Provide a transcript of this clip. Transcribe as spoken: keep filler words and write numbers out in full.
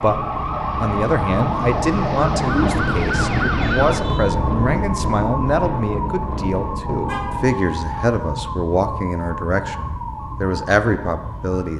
But on the other hand, I didn't want to lose the case. It was a present, and Rangan's smile nettled me a good deal, too. Figures ahead of us were walking in our direction. There was every probability